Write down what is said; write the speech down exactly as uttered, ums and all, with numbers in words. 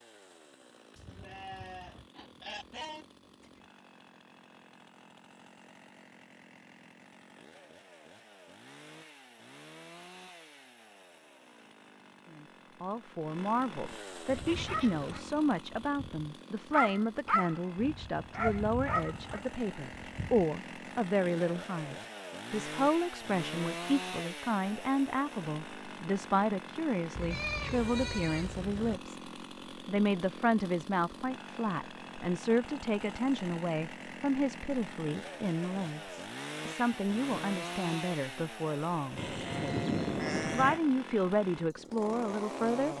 All four marveled that he should know so much about them. The flame of the candle reached up to the lower edge of the paper, or a very little higher. His whole expression was equally kind and affable, despite a curiously shriveled appearance of his lips. They made the front of his mouth quite flat, and served to take attention away from his pitifully thin legs. Something you will understand better before long. Providing you feel ready to explore a little further,